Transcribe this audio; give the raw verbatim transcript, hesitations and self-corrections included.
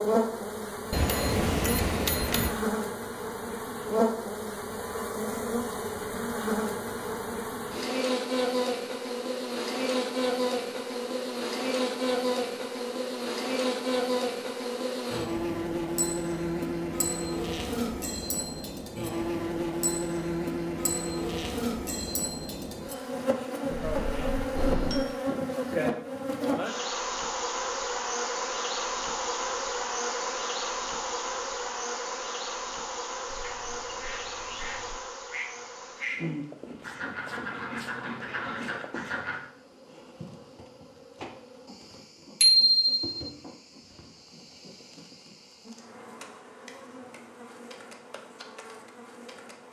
(no speech)